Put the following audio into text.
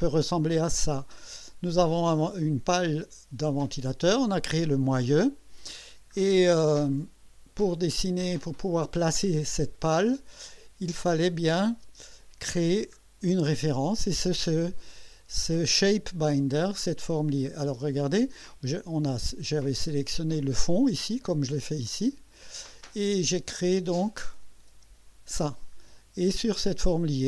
peut ressembler à ça. Nous avons une pale d'un ventilateur, on a créé le moyeu et pour pouvoir placer cette pale, il fallait bien créer une référence et c'est ce shape binder, cette forme liée. Alors regardez, j'avais sélectionné le fond ici, comme je l'ai fait ici, et j'ai créé donc ça. Et sur cette forme liée,